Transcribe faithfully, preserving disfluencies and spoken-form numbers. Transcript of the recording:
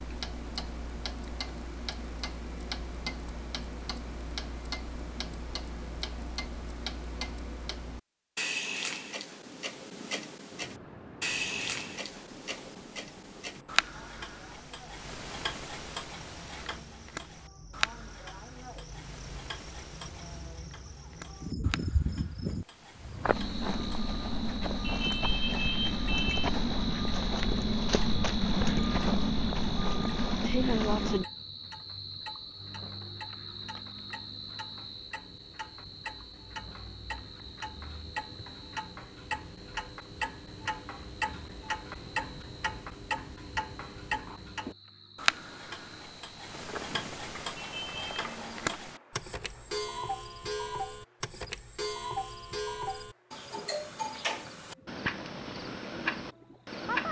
Taking lots of